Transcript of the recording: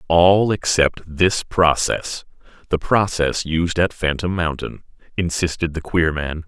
All except this process, the process used at Phantom Mountain, insisted the queer man.